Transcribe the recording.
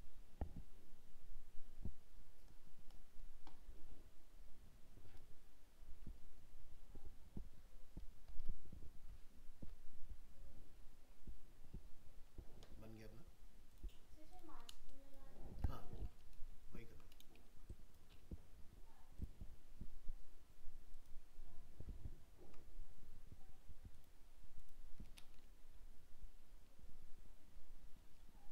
बन गया अपना। हाँ वही करना।